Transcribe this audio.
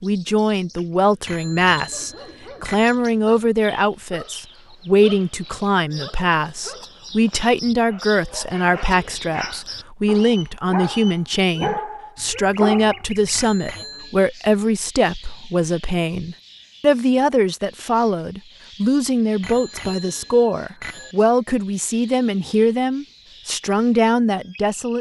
We joined the weltering mass, clamoring over their outfits, waiting to climb the pass. We tightened our girths and our pack straps. We linked on the human chain, struggling up to the summit, where every step was a pain. Of the others that followed, losing their boats by the score, well could we see them and hear them, strung down that desolate